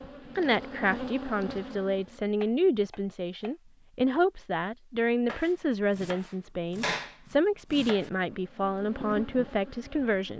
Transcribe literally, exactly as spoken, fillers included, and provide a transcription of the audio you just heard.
And that crafty pontiff delayed sending a new dispensation, in hopes that, during the Prince's residence in Spain, some expedient might be fallen upon to effect his conversion.